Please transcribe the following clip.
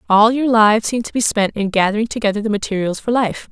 All your lives seem to be spent in gathering together the materials for life.